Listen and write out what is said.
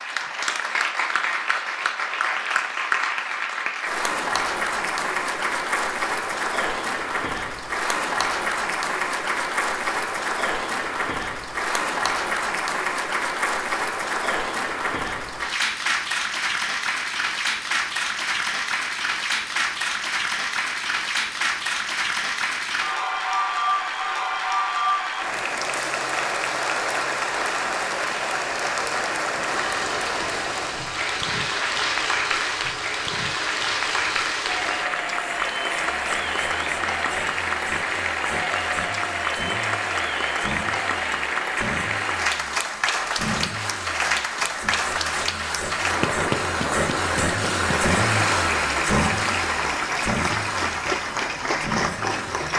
(no speech)